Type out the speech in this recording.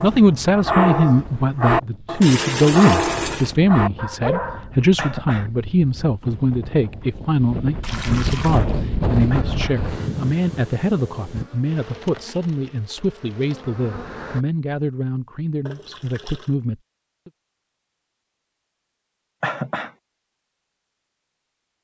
Nothing would satisfy him but that the two should go in. His family, he said, had just retired, but he himself was going to take a final night-out on the cigar, and they must share it. A man at the head of the coffin, a man at the foot, suddenly and swiftly raised the lid. The men gathered round, craned their necks with a quick movement.